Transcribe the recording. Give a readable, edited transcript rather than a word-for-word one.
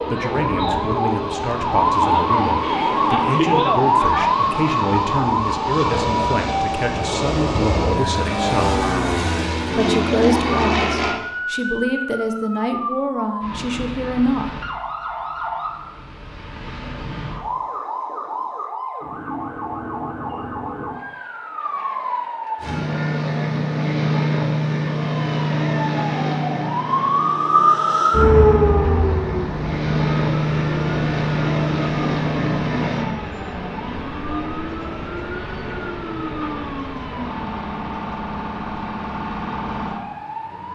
The geraniums blooming in the starch boxes in the window, the ancient goldfish occasionally turning his iridescent flame to catch a sudden glow of the setting sun. But she closed her eyes. She believed that as the night wore on, she should hear a knock.